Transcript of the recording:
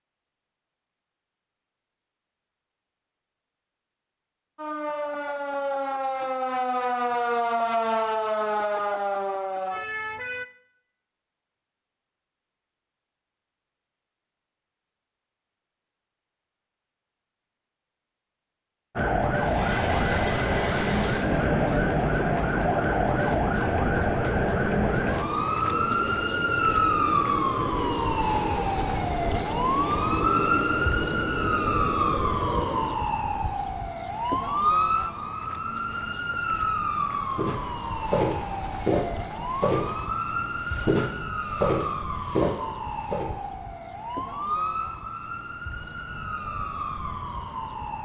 (no speech)